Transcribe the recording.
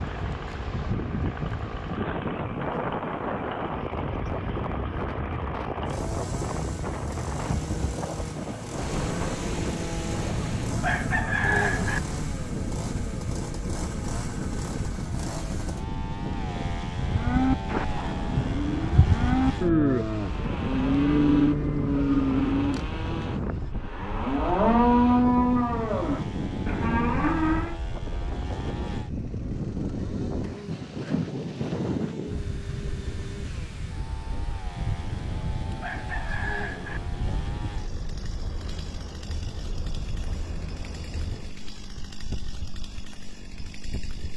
(no speech)